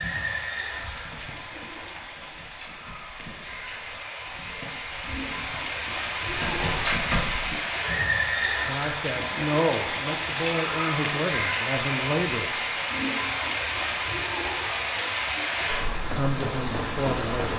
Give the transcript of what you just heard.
And I said, no, let the boy earn his living. Let him labor. Come to him before the labor